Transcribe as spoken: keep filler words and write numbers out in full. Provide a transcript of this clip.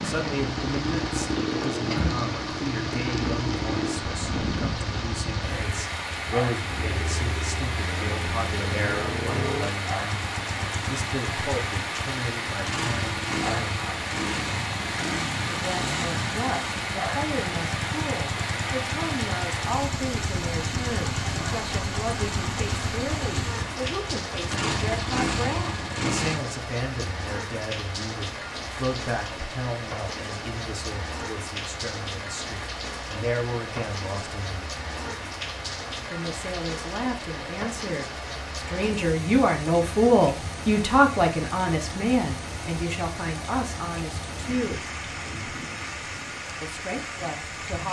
Suddenly, in the midst of what was become a clear, gay young voice was spoke up from the lucid face, rose made it seem distinctive of the old popular air of one of the lifetime. This bit of poetry terminated by time and melancholy. That was what? The fire was cool. The tongue knows all things in their turn. Such a blood we can face clearly, but who can face the red-hot wrath? The sailors abandoned their dead and wounded, rode back pell-mell and indissolute towards the extremity of the street, and there were again lost in the And the sailors laughed and answered, Stranger, you are no fool. You talk like an honest man, and you shall find us honest too. The strength left to